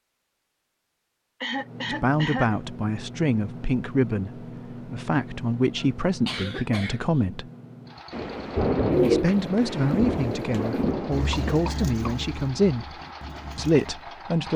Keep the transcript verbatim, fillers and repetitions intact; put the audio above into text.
bound about by a string of pink ribbon, a fact on which he presently began to comment. We spend most of our evening together, or she calls to me when she comes in. Slit, and the